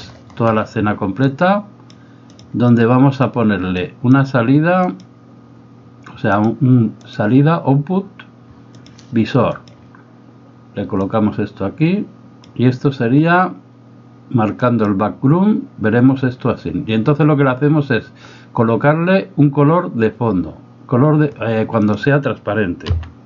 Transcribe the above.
toda la escena completa, donde vamos a ponerle una salida, o sea, un salida output visor. Le colocamos esto aquí y esto sería marcando el background, veremos esto así. Y entonces lo que le hacemos es colocarle un color de fondo, cuando sea transparente.